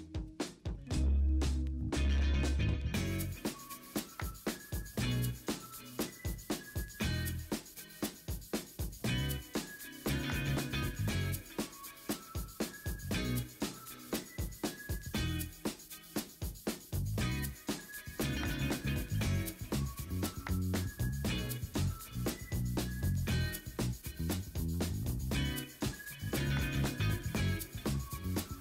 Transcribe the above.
(no speech)